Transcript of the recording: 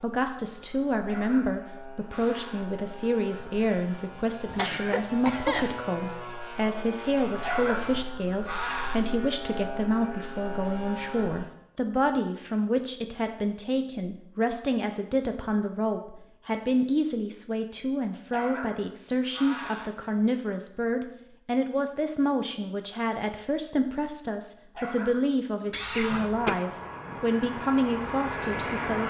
Augustus, too, I remember, approached me with a serious air and requested me to lend him a pocket comb, as his hair was full of fish scales, and he wished to get them out before going on shore. The body from which it had been taken, resting as it did upon the rope, had been easily swayed to and fro by the exertions of the carnivorous bird, and it was this motion which had at first impressed us with the belief of its being alive. When becoming exhausted, he fell